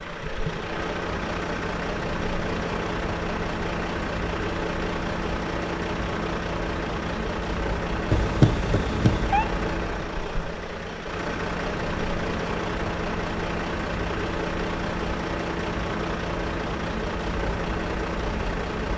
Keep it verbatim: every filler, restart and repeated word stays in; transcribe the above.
(no speech)